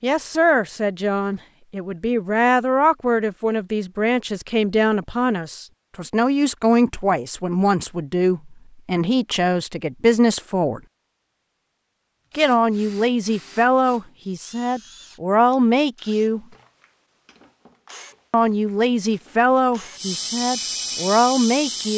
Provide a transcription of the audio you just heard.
"Yes, sir," said John. "It would be rather awkward if one of these branches came down upon us." 'Twas no use going twice when once would do, and he chose to get business forward. "Get on, you lazy fellow," he said, "or I'll make you." "On, you lazy fellow," he said, "or I'll make you."